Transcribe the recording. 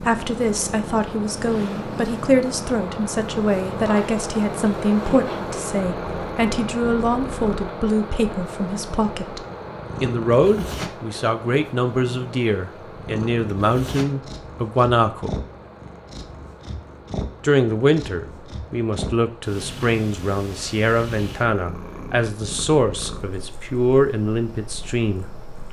After this I thought he was going, but he cleared his throat in such a way that I guessed he had something important to say, and he drew a long folded blue paper from his pocket. In the road we saw great numbers of deer, and near the mountain of Guanaco. During the winter we must look to the springs round the Sierra Ventana as the source of its pure and limpid stream.